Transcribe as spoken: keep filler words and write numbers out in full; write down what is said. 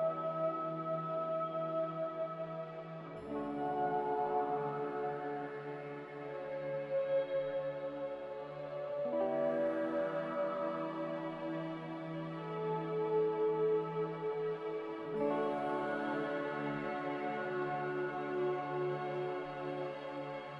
(no speech)